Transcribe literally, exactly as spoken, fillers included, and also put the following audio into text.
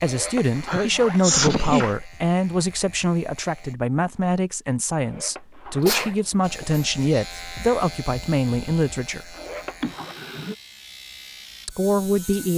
As a student, he showed notable power and was exceptionally attracted by mathematics and science, to which he gives much attention yet, though occupied mainly in literature. Score would be